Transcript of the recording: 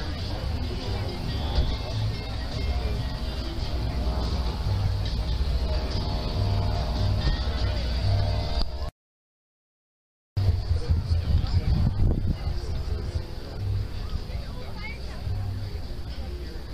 (no speech)